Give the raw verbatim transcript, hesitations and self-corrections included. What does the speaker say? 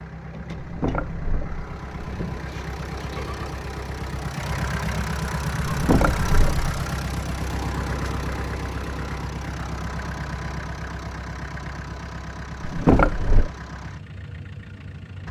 (no speech)